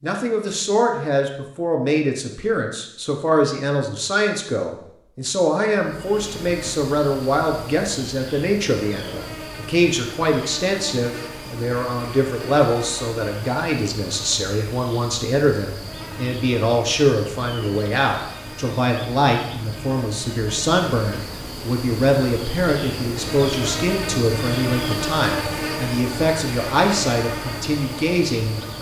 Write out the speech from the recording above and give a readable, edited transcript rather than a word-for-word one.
Nothing of the sort has before made its appearance, so far as the annals of science go, and so I am forced to make some rather wild guesses at the nature of the animal. The caves are quite extensive, and they are on different levels, so that a guide is necessary if one wants to enter them and be at all sure of finding a way out. Ultraviolet light in the form of severe sunburn would be readily apparent if you expose your skin to it for any length of time, and the effects of your eyesight of continued gazing